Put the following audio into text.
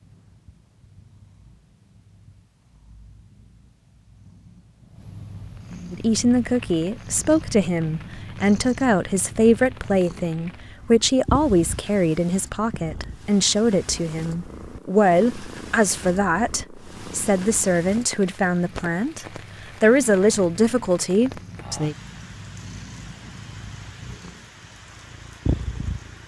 Eaten the cookie, spoke to him, and took out his favorite plaything, which he always carried in his pocket, and showed it to him. "Well, as for that," said the servant who had found the plant, "there is a little difficulty."